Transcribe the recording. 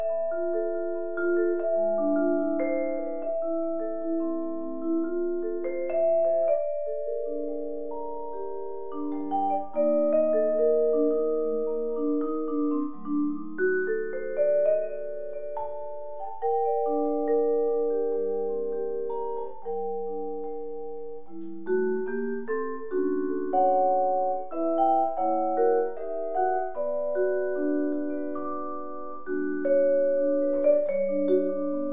(no speech)